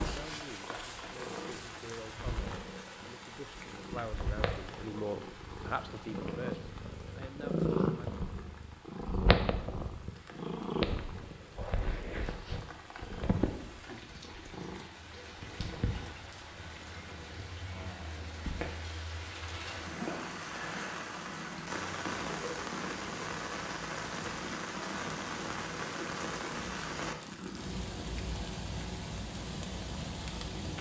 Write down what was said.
Flowers around him anymore. Perhaps not even birds. I am now close to my...